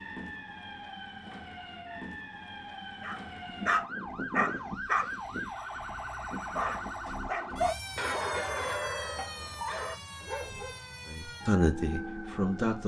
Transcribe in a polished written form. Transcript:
Eternity from that